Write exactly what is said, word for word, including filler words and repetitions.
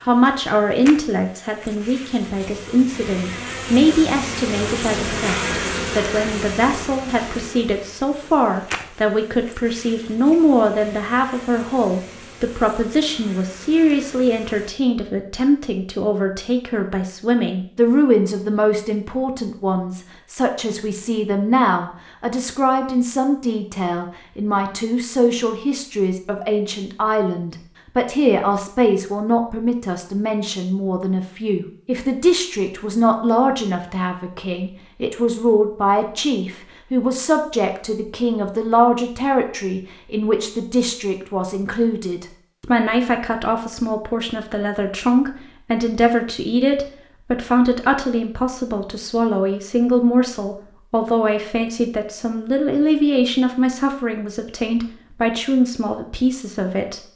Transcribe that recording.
How much our intellects have been weakened by this incident may be estimated by the fact that when the vessel had proceeded so far that we could perceive no more than the half of her hull, the proposition was seriously entertained of attempting to overtake her by swimming. The ruins of the most important ones, such as we see them now, are described in some detail in my two social histories of ancient Ireland. But here our space will not permit us to mention more than a few. If the district was not large enough to have a king, it was ruled by a chief who was subject to the king of the larger territory in which the district was included. With my knife I cut off a small portion of the leather trunk and endeavoured to eat it, but found it utterly impossible to swallow a single morsel, although I fancied that some little alleviation of my suffering was obtained by chewing small pieces of it.